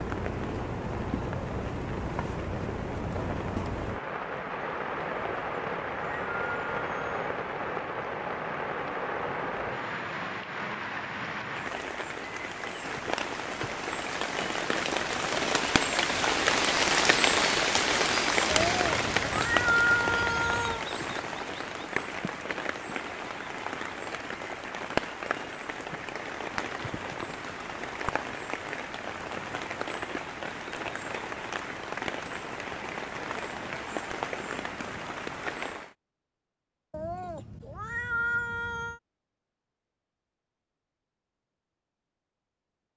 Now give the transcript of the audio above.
(no speech)